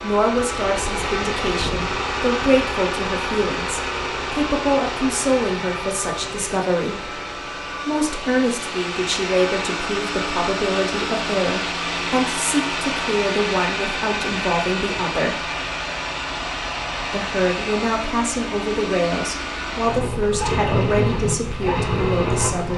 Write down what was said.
Nor was Darcy's vindication, though grateful to her feelings, capable of consoling her for such discovery. Most earnestly did she labor to prove the probability of error, and seek to clear the one without involving the other. The herd were now passing over the rails, while the first had already disappeared below the southern